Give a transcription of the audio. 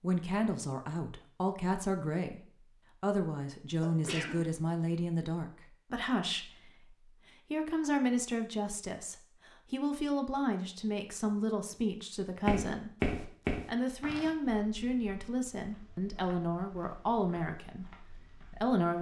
When candles are out, all cats are grey. Otherwise, Joan is as good as my lady in the dark. But hush! Here comes our Minister of Justice. He will feel obliged to make some little speech to the cousin. And the three young men drew near to listen, and Eleanor were all American. Eleanor